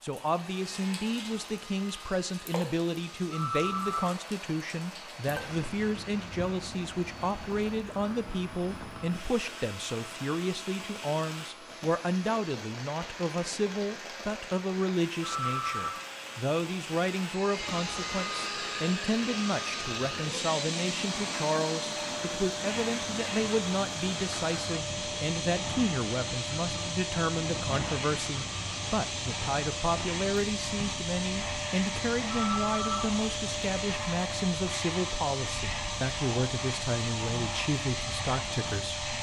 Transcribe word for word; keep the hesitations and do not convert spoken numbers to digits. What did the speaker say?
So obvious indeed was the king's present inability to invade the Constitution that the fears and jealousies which operated on the people and pushed them so furiously to arms were undoubtedly not of a civil but of a religious nature. Though these writings were of consequence, intended much to reconcile the nation to Charles, it was evident that they would not be decisive, and that keener weapons must determine the controversy. But the tide of popularity seized many, and carried them wide of the most established maxims of civil policy. Factory work at this time related chiefly to stock tickers.